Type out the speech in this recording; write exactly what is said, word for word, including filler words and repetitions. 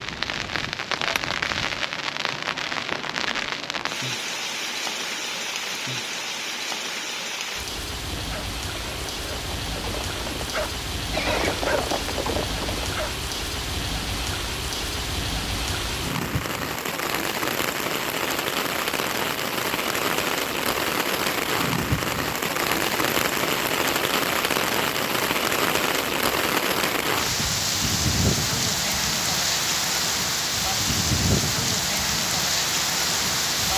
(no speech)